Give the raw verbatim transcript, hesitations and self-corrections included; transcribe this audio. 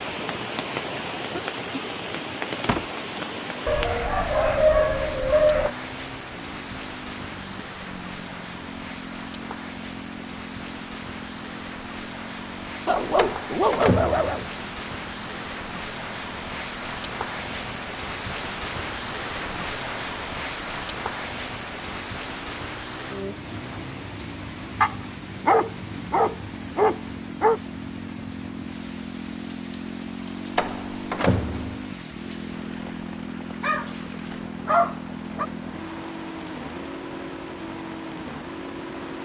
(no speech)